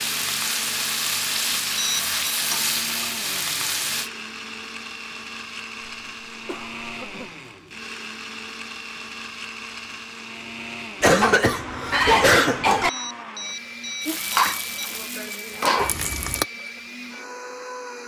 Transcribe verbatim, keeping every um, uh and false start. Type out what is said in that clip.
(no speech)